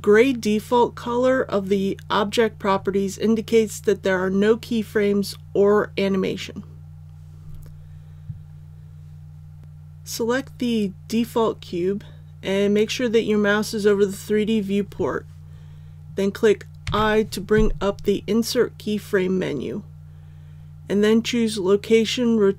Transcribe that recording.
gray default color of the object properties indicates that there are no keyframes or animation. Select the default cube and make sure that your mouse is over the 3D viewport. Then click I to bring up the Insert Keyframe menu, and then choose Location,